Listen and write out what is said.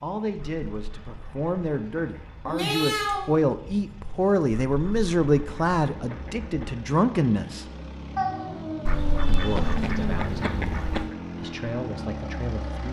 All they did was to perform their dirty, arduous toil, eat poorly. They were miserably clad, addicted to drunkenness. The wolf devoured his own life. His trail was like the trail of